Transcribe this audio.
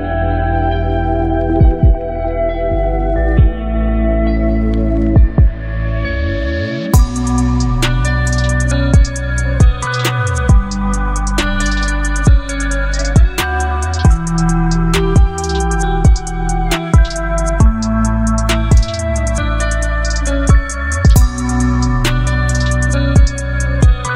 (no speech)